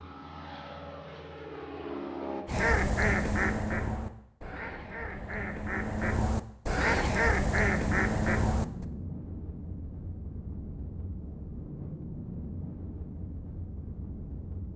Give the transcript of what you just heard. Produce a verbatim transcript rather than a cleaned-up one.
(no speech)